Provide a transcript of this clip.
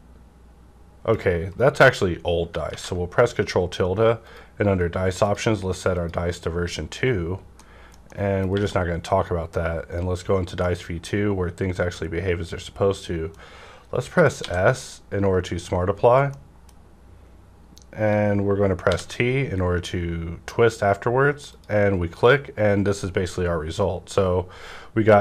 Okay, that's actually old dice, so we'll press Ctrl-tilde, and under dice options, let's set our dice to version 2, and we're just not going to talk about that. And let's go into dice v2 where things actually behave as they're supposed to. Let's press S in order to smart apply, and we're going to press T in order to twist afterwards, and we click, and this is basically our result. So we got